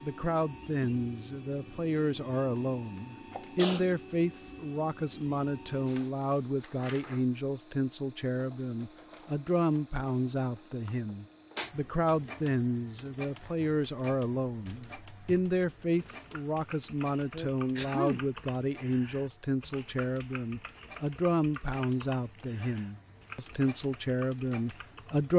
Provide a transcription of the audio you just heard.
The crowd thins, the players are alone. In their faith's raucous monotone, loud with gaudy angels, tinsel cherubim, a drum pounds out the hymn. The crowd thins, the players are alone. In their faith's raucous monotone, loud with gaudy angels, tinsel cherubim, a drum pounds out the hymn. Tinsel cherubim, a drum